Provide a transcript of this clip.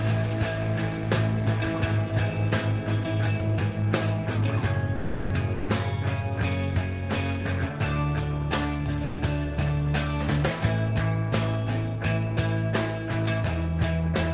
(no speech)